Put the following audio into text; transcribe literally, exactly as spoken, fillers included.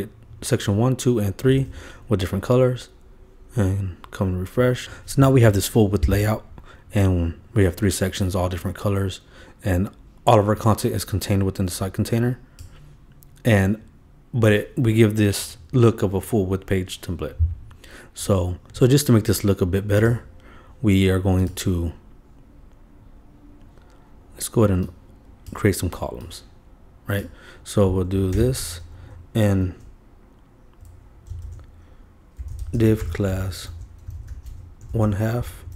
section one, two, and three with different colors, and come and refresh. So now we have this full width layout, and we have three sections, all different colors, and all of our content is contained within the site container. And but it, we give this look of a full width page template. So so just to make this look a bit better, we are going to let's go ahead and create some columns, right? So we'll do this and div class one half